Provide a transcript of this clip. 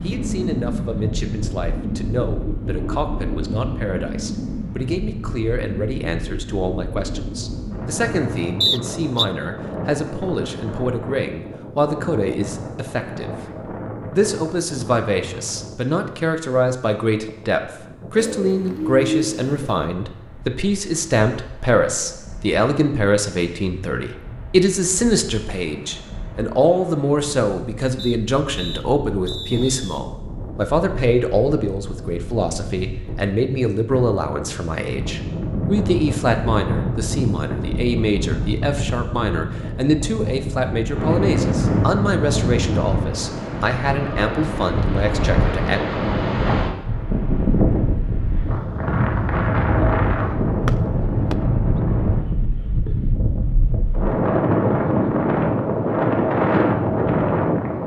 He had seen enough of a midshipman's life to know that a cockpit was not paradise, but he gave me clear and ready answers to all my questions. The second theme, in C minor, has a Polish and poetic ring, while the coda is effective. This opus is vivacious, but not characterized by great depth. Crystalline, gracious, and refined, the piece is stamped Paris, the elegant Paris of 1830. It is a sinister page, and all the more so because of the injunction to open with pianissimo. My father paid all the bills with great philosophy and made me a liberal allowance for my age. Read the E flat minor, the C minor, the A major, the F sharp minor, and the 2 A flat major polonaises. On my restoration to office, I had an ample fund in my exchequer to add.